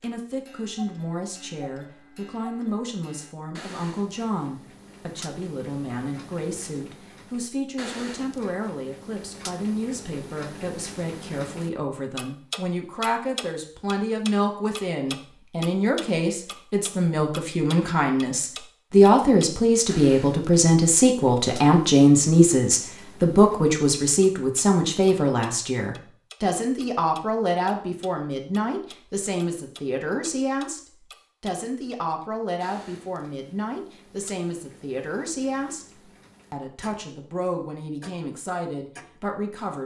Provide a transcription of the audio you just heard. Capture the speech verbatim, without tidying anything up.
In a thick-cushioned Morris chair reclined the motionless form of Uncle John, a chubby little man in a gray suit, whose features were temporarily eclipsed by the newspaper that was spread carefully over them. When you crack it, there's plenty of milk within, and in your case, it's the milk of human kindness. The author is pleased to be able to present a sequel to Aunt Jane's Nieces, the book which was received with so much favor last year. Doesn't the opera let out before midnight, the same as the theaters, he asked? Doesn't the opera let out before midnight, the same as the theaters, he asked? Had a touch of the brogue when he became excited, but recovered